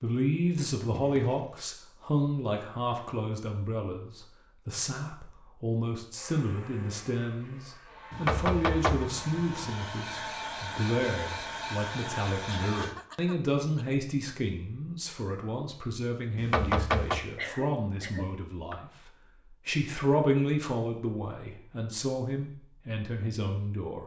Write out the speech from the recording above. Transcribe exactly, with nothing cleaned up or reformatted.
The leaves of the hollyhocks hung like half-closed umbrellas, the sap almost simmered in the stems, and foliage that of smooth surface glared like metallic mirrors. Planning a dozen hasty schemes for at once preserving him and Eustacia from this mode of life, she throbbingly followed the way, and saw him enter his own door.